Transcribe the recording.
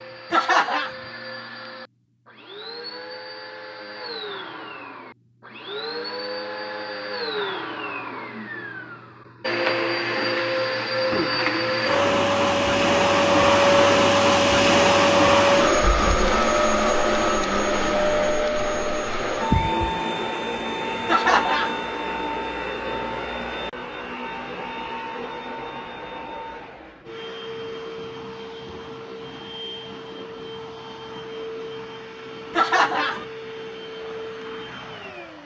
(no speech)